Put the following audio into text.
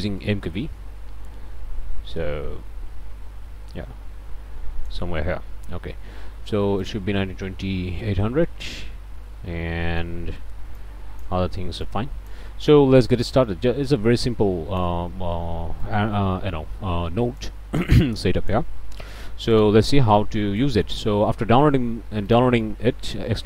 using mkv. So yeah, somewhere here. Okay, so it should be 1920 800 and other things are fine. So let's get it started. It's a very simple node setup here. So let's see how to use it. So after downloading it,